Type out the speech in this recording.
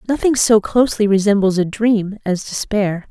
Nothing so closely resembles a dream as despair.